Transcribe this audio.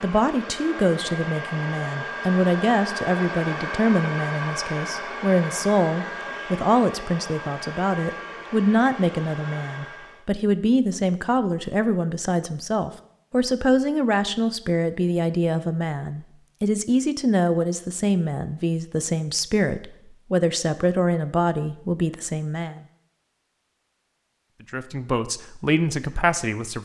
The body too goes to the making the man, and would I guess to everybody determine the man in this case, wherein the soul, with all its princely thoughts about it, would not make another man, but he would be the same cobbler to everyone besides himself. For supposing a rational spirit be the idea of a man, it is easy to know what is the same man, viz. The same spirit, whether separate or in a body, will be the same man. The drifting boats, laden to capacity with